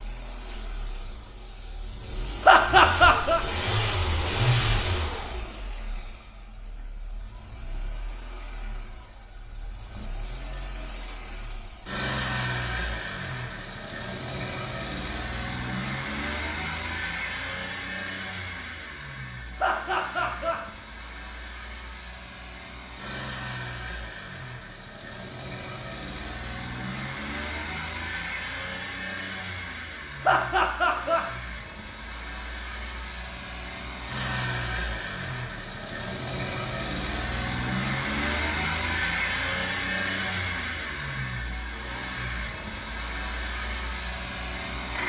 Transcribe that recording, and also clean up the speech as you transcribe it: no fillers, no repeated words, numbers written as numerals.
(no speech)